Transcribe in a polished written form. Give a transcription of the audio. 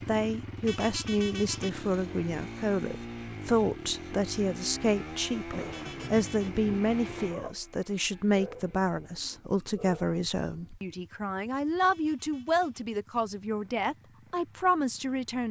They, who best knew Mr. Furuguyakoro, thought that he had escaped cheaply, as there had been many fears that he should make the Baroness altogether his own. Beauty crying, "I love you too well to be the cause of your death. I promise to return